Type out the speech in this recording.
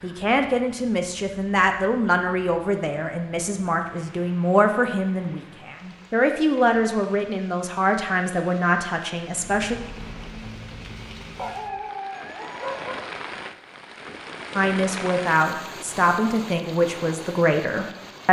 He can't get into mischief in that little nunnery over there, and Mrs. March is doing more for him than we can. Very few letters were written in those hard times that were not touching, especially... kindness without stopping to think which was the greater.